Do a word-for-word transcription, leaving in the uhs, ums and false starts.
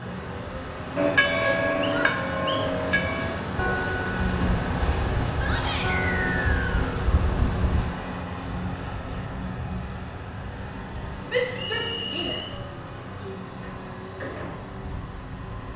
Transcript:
(no speech)